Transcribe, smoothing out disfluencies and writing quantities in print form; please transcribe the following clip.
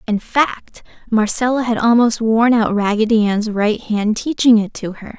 In fact, Marcella had almost worn out Raggedy Ann's right hand teaching it to her.